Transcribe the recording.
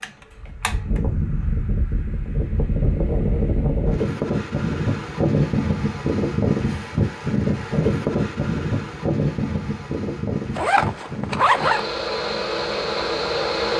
(no speech)